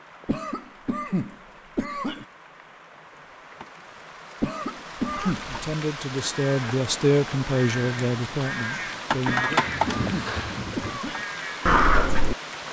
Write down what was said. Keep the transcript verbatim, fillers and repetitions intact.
Intended to disturb the austere composure of their department.